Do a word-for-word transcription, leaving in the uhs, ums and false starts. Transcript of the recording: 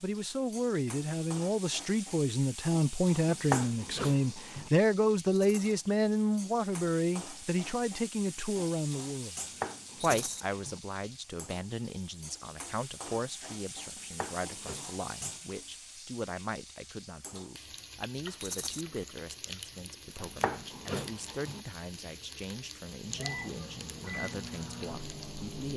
But he was so worried at having all the street boys in the town point after him and exclaim, "There goes the laziest man in Waterbury," that he tried taking a tour around the world. Twice I was obliged to abandon engines on account of forestry obstructions right across the line, which, do what I might, I could not move. And these were the two bitterest incidents of the pilgrimage, and at least thirty times I exchanged from engine to engine when other trains blocked, deeply